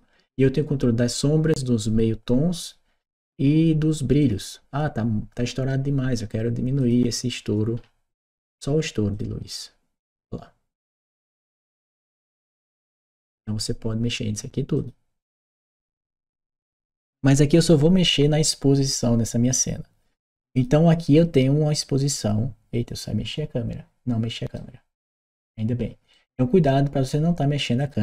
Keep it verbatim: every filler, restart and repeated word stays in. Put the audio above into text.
E eu tenho controle das sombras, dos meio tons e dos brilhos. Ah, tá, tá estourado demais. Eu quero diminuir esse estouro. Só o estouro de luz. Lá. Então você pode mexer nisso aqui tudo. Mas aqui eu só vou mexer na exposição dessa minha cena. Então aqui eu tenho uma exposição. Eita, eu só mexi a câmera. Não mexi a câmera. Ainda bem. Então cuidado para você não estar mexendo a câmera.